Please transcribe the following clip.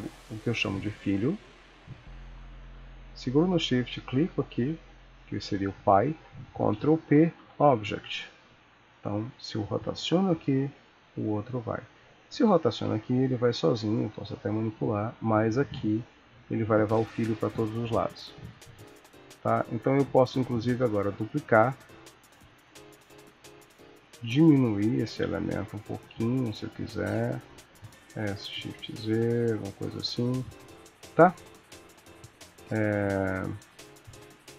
o que eu chamo de filho. Seguro no Shift, clico aqui, que seria o pai, Ctrl P, Object. Então, se eu rotaciono aqui, o outro vai. Se eu rotaciono aqui, ele vai sozinho, eu posso até manipular, mas aqui ele vai levar o filho para todos os lados. Tá? Então eu posso inclusive agora duplicar, diminuir esse elemento um pouquinho, se eu quiser, Shift Z, alguma coisa assim, tá?